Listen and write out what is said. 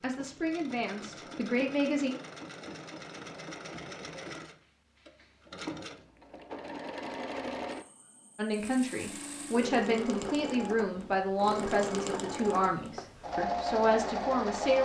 As the spring advanced, the great magazine... surrounding country, which had been completely ruined by the long presence of the two armies, so as to form a